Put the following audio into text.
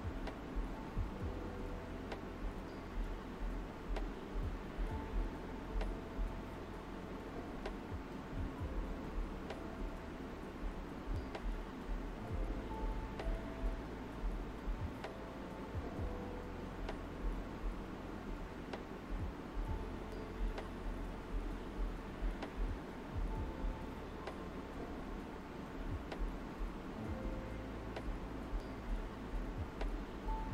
(no speech)